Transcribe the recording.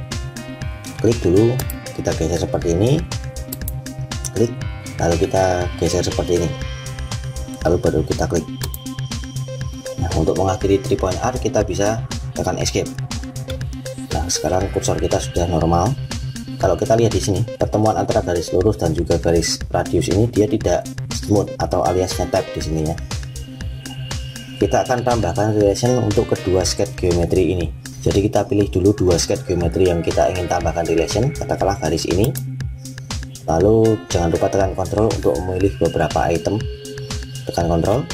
Klik dulu, kita geser seperti ini, klik, lalu kita geser seperti ini, lalu baru kita klik. Nah, untuk mengakhiri 3 point art kita bisa tekan escape. Nah, sekarang kursor kita sudah normal. Kalau kita lihat di sini, pertemuan antara garis lurus dan juga garis radius ini dia tidak smooth atau alias nyetep di sini ya. Kita akan tambahkan relation untuk kedua sketch geometri ini. Jadi kita pilih dulu 2 sketch geometri yang kita ingin tambahkan relation, katakanlah garis ini. Lalu jangan lupa tekan Ctrl untuk memilih beberapa item. Tekan Ctrl.